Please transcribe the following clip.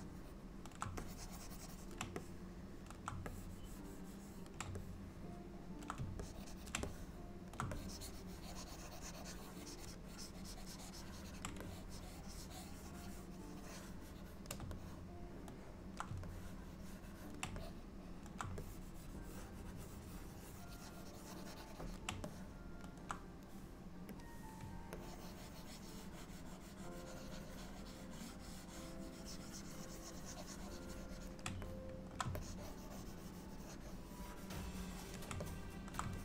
(no speech)